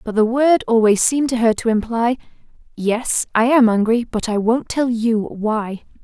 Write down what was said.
but the word always seemed to her to imply, "Yes, I am angry, but I won't tell you why."